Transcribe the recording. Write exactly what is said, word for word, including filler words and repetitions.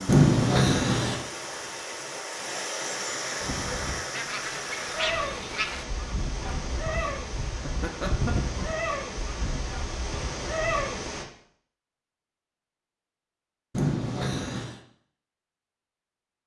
(no speech)